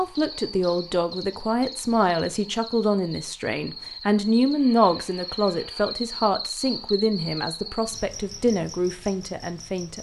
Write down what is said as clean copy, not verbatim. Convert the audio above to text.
Ralph looked at the old dog with a quiet smile as he chuckled on in this strain, and Newman Noggs in the closet felt his heart sink within him as the prospect of dinner grew fainter and fainter.